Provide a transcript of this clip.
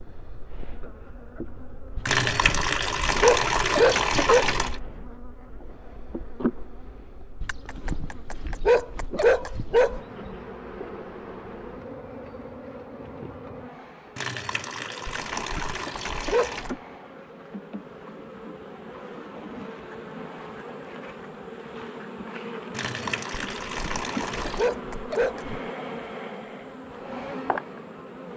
(no speech)